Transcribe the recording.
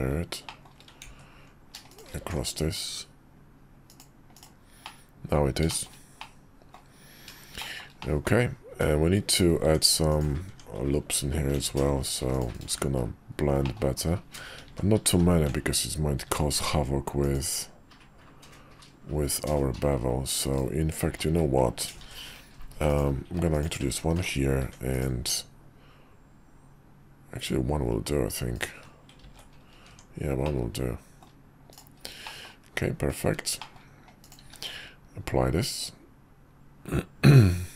it across this. Now it is. Okay, and we need to add some loops in here as well, so it's gonna blend better, but not too many because it might cause havoc with our bevel. So in fact, you know what, I'm gonna introduce one here, and actually one will do, I think. Yeah, one will do. Okay, perfect. Apply this.